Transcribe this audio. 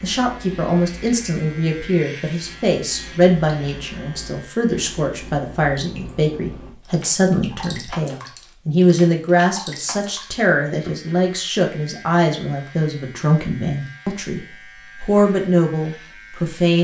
The shopkeeper almost instantly reappeared, but his face, red by nature and still further scorched by the fires of the bakery, had suddenly turned pale, and he was in the grasp of such terror that his legs shook and his eyes were like those of a drunken man. Poor but noble, profane